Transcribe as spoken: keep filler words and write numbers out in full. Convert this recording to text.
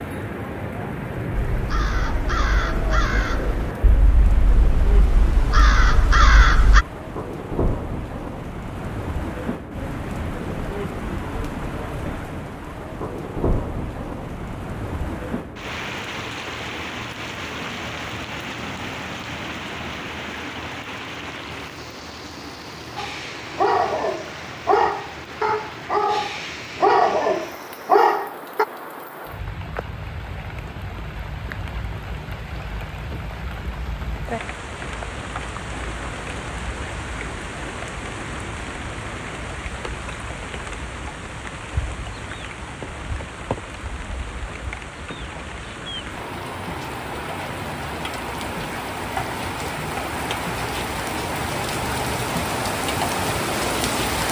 (no speech)